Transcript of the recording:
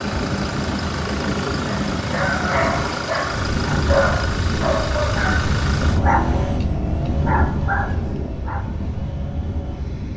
(no speech)